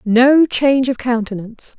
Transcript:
No change of countenance.